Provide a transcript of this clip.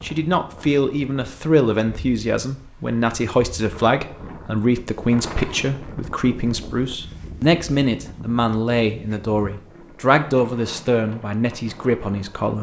She did not feel even a thrill of enthusiasm when Natty hoisted a flag and wreathed the Queen's picture with creeping spruce. Next minute the man lay in the dory, dragged over the stern by Nettie's grip on his collar.